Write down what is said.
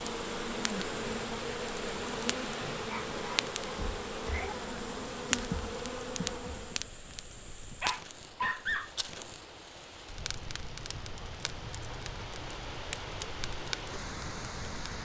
(no speech)